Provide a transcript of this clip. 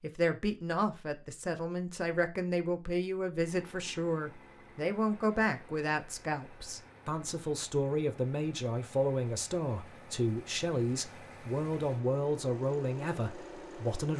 If they're beaten off at the settlements, I reckon they will pay you a visit for sure. They won't go back without scalps. Fanciful story of the Magi following a star to Shelley's World on Worlds Are Rolling Ever. What an